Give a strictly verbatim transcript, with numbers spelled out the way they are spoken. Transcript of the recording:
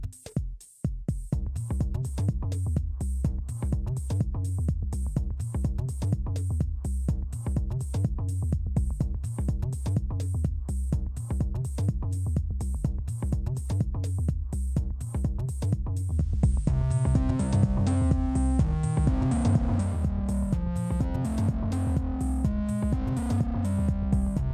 (no speech)